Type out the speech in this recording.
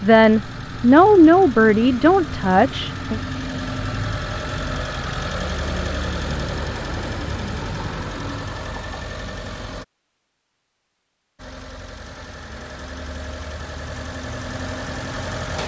Then, no, Birdie, don't touch.